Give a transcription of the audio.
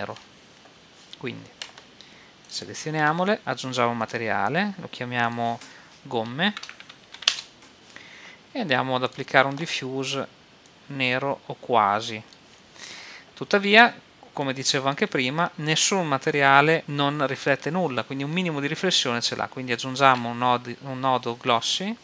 nero. Quindi selezioniamole, aggiungiamo un materiale, lo chiamiamo gomme e andiamo ad applicare un diffuse nero o quasi. Tuttavia, come dicevo anche prima, nessun materiale non riflette nulla, quindi un minimo di riflessione ce l'ha, quindi aggiungiamo un nodo glossy